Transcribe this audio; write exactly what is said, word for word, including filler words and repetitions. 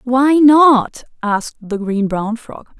"Why not?" asked the Green Brown Frog.